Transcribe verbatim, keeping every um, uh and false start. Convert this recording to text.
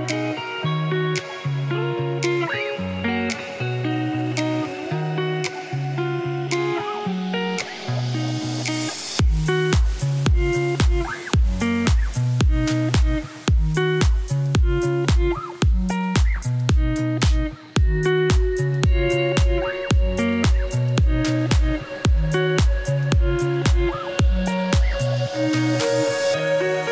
(no speech)